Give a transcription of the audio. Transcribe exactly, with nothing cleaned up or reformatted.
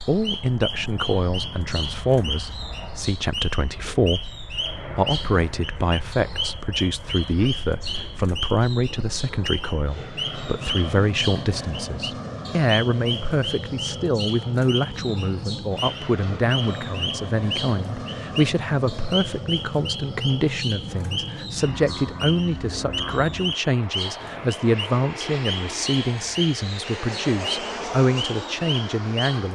All induction coils and transformers, see chapter twenty-four, are operated by effects produced through the ether from the primary to the secondary coil, but through very short distances. Air remained perfectly still with no lateral movement or upward and downward currents of any kind. We should have a perfectly constant condition of things, subjected only to such gradual changes as the advancing and receding seasons would produce owing to the change in the angle